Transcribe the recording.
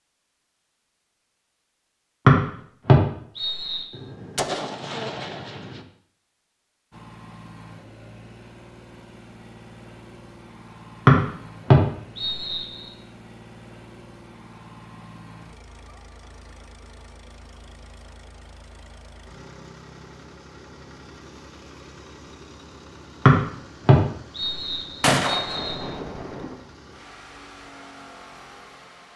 (no speech)